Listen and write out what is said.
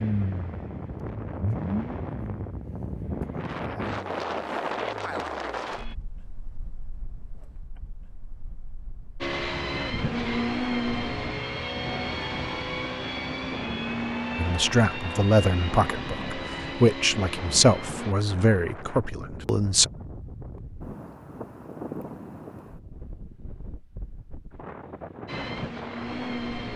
In the strap of the leathern pocketbook, which, like himself, was very corpulent.